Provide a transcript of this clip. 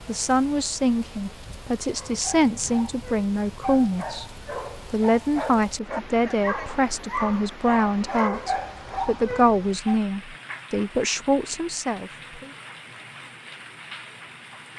The sun was sinking, but its descent seemed to bring no coolness. The leaden height of the dead air pressed upon his brow and heart, but the goal was near. But Schwartz himself